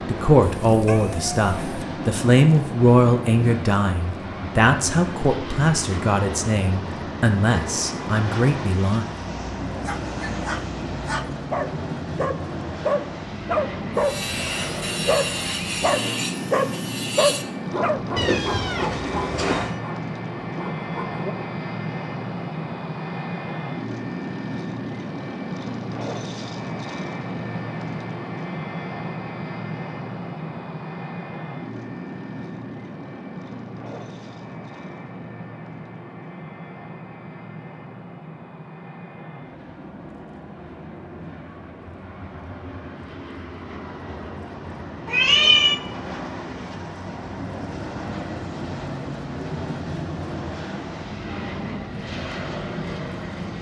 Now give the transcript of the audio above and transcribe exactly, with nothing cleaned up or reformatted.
The court all wore the stuff, the flame of royal anger dying. That's how court plaster got its name, unless I'm greatly lying.